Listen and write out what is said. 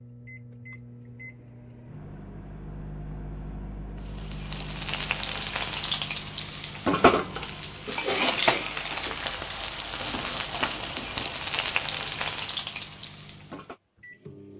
(no speech)